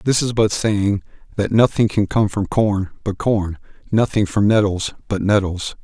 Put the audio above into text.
This is but saying that nothing can come from corn but corn, nothing from nettles but nettles.